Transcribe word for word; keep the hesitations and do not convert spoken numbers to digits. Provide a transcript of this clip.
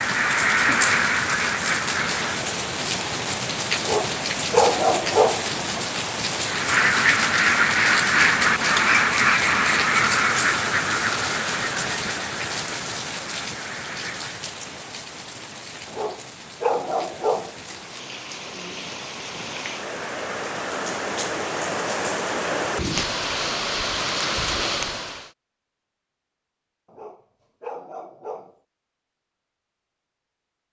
(no speech)